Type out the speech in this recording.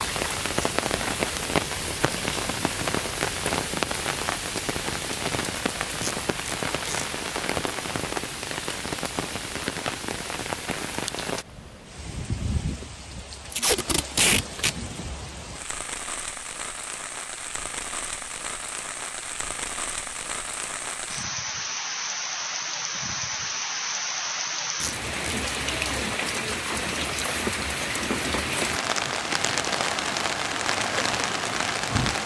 (no speech)